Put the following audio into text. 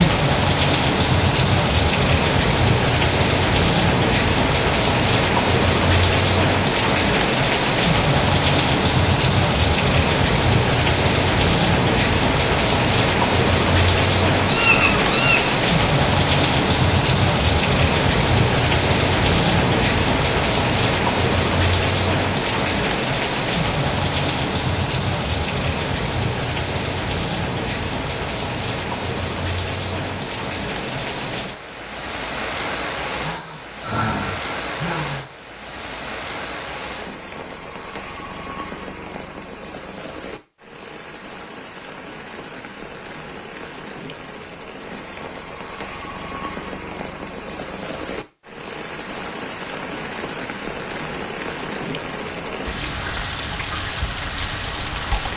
(no speech)